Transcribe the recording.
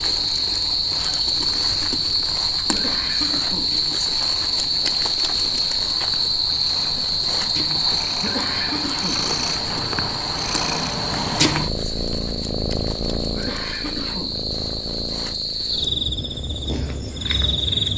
(no speech)